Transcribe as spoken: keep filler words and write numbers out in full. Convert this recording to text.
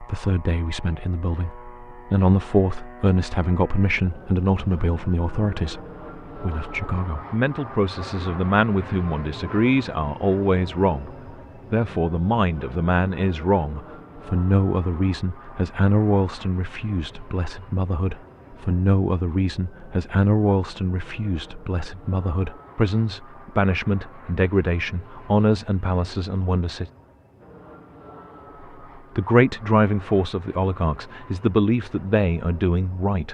the third day we spent in the building, and on the fourth, Ernest having got permission and an automobile from the authorities, we left Chicago. Mental processes of the man with whom one disagrees are always wrong. Therefore, the mind of the man is wrong. For no other reason has Anna Royalston refused blessed motherhood. For no other reason has Anna Royalston refused blessed motherhood. Prisons, banishment and degradation, honours and palaces and wonder cities. The great driving force of the oligarchs is the belief that they are doing right.